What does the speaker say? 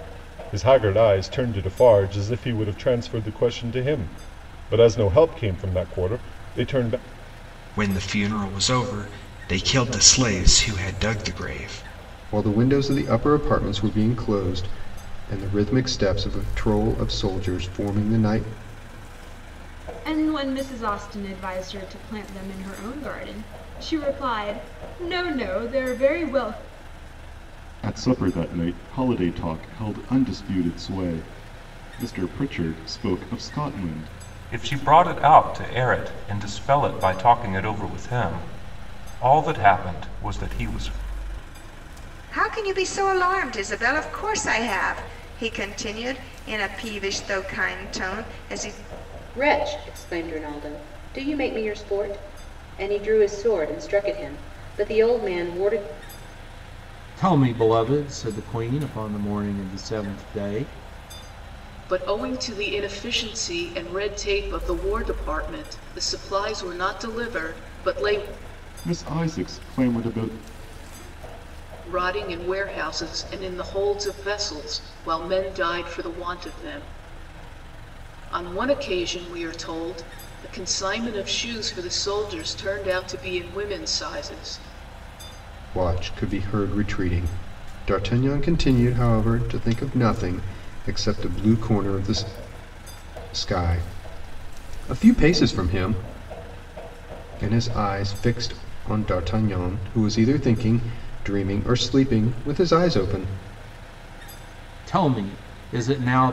His haggard eyes turned to Defarge as if he would have transferred the question to him, but as no help came from that quarter, they turned back. When the funeral was over, they killed the slaves who had dug the grave. While the windows of the upper apartments were being closed, and the rhythmic steps of a patrol of soldiers forming the night. And when Mrs. Austen advised her to plant them in her own garden, she replied, "No, they're very well." At supper that night, holiday talk held undisputed sway. Mr. Pritchard spoke of Scotland. If she brought it out to air it and dispel it by talking it over with him, all that happened was that he was... "How can you be so alarmed, Isabel? Of course I have," he continued, in a peevish though kind tone, as he... "Wretch!" exclaimed Rinaldo, "do you make me your sport?" And he drew his sword and struck at him, but the old man warded... "Tell me, beloved," said the Queen upon the morning of the 7th day. But owing to the inefficiency and red tape of the War Department, the supplies were not delivered, but lay... Miss Isaacs clamored about... rotting in warehouses and in the holds of vessels, while men died for the want of them. On one occasion, we are told, the consignment of shoes for the soldiers turned out to be in women's sizes. Watch could be heard retreating. D'Artagnan continued, however, to think of nothing except the blue corner of the sky. A few paces from him, and his eyes fixed on D'Artagnan, who was either thinking, dreaming, or sleeping with his eyes open. "Tell me, is it now